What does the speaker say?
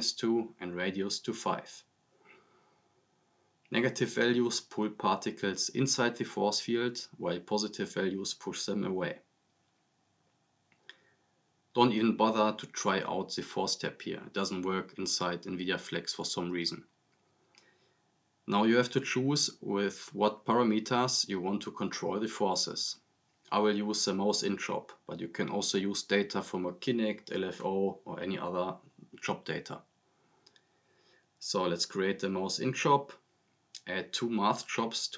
2 and radius to 5. Negative values pull particles inside the force field, while positive values push them away. Don't even bother to try out the force step here. It doesn't work inside NVIDIA Flex for some reason. Now you have to choose with what parameters you want to control the forces. I will use the mouse in chop, but you can also use data from a Kinect, LFO or any other chop data. So let's create the mouse in chop, add 2 math chops